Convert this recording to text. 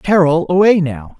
Carol away now.